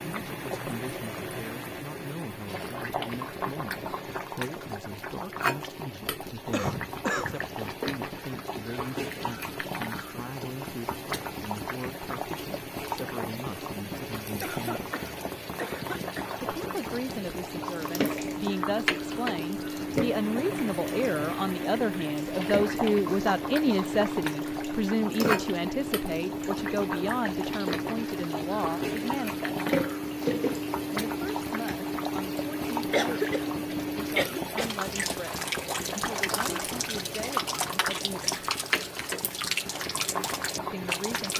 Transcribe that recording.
Much of this condition of affairs is not known, however, until the next morning, for it was as dark and stingy as daylight, except for a few faint rays of light seen straggling through the cracks in the board partition separating us from the citizens' chambers. The Catholic reason of this observance being thus explained, the unreasonable error, on the other hand, of those who, without any necessity, presume either to anticipate or to go beyond the term appointed in the law is manifest. In the first month, on the 14th of unleavened bread, until the 19th day of the reason